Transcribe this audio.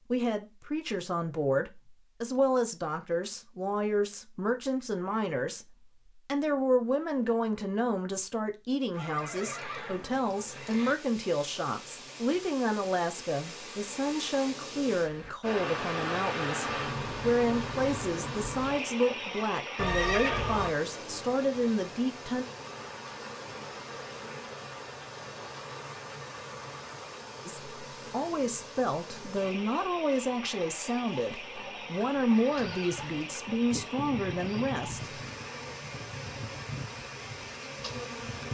We had preachers on board, as well as doctors, lawyers, merchants, and miners, and there were women going to Nome to start eating houses, hotels, and mercantile shops. Leaving Unalaska, the sun shone clear and cold upon the mountains, where in places the sides looked black from the late fires started in the deep always felt, though not always actually sounded, one or more of these beats being stronger than the rest.